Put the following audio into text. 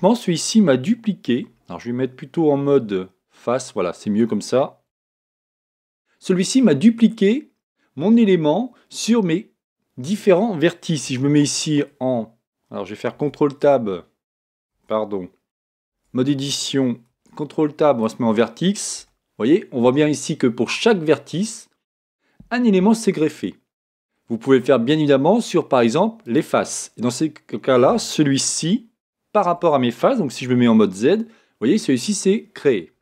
celui-ci m'a dupliqué. Alors je vais mettre plutôt en mode face, voilà, c'est mieux comme ça. Celui-ci m'a dupliqué mon élément sur mes différents vertices. Si je me mets ici en... Alors je vais faire CTRL-Tab, pardon, mode édition, CTRL-Tab, on va se mettre en vertex. Vous voyez, on voit bien ici que pour chaque vertice, un élément s'est greffé. Vous pouvez le faire bien évidemment sur, par exemple, les faces. Et dans ce cas-là, celui-ci, par rapport à mes faces, donc si je me mets en mode Z, vous voyez, celui-ci s'est créé.